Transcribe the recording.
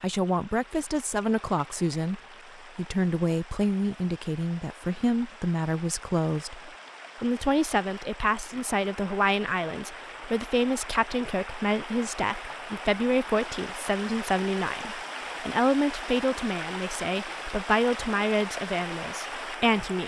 I shall want breakfast at 7 o'clock, Susan." He turned away, plainly indicating that for him the matter was closed. On the 27th, it passed in sight of the Hawaiian Islands, where the famous Captain Cook met his death on February 14, 1779. An element fatal to man, they say, but vital to myriads of animals, and to me.